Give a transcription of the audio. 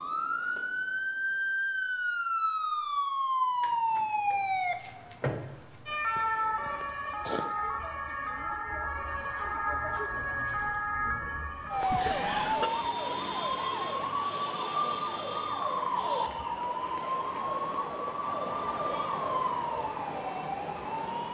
(no speech)